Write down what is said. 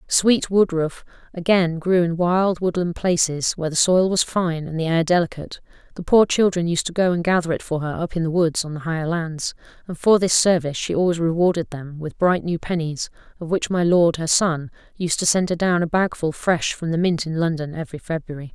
Sweet woodruff again grew in wild woodland places where the soil was fine and the air delicate. The poor children used to go and gather it for her up in the woods on the higher lands, and for this service she always rewarded them with bright new pennies, of which my lord her son used to send her down a bagful fresh from the mint in London every February.